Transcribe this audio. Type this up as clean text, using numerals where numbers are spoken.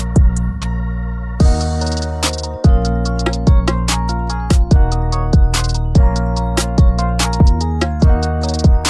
(no speech)